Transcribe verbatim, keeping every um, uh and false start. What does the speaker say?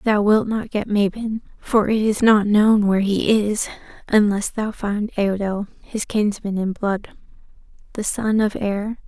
Thou wilt not get Mabon, for it is not known where he is, unless thou find Eodel, his kinsman in blood, the son of Er,